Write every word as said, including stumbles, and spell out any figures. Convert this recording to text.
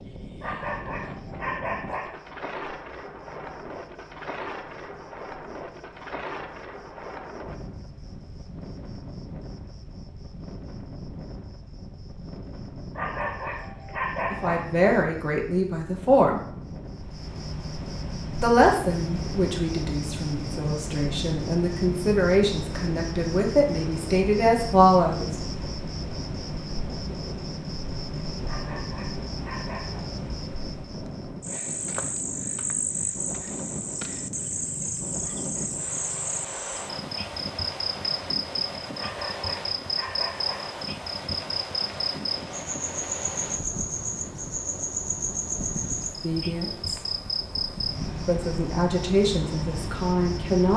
Vary greatly by the form. The lesson which we deduce from this illustration and the considerations connected with it may be stated as follows. Obedience, but the agitations of this kind cannot